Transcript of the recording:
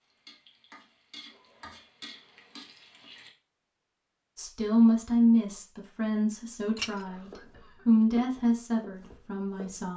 Still must I miss the friends so tried, whom death has severed from my side.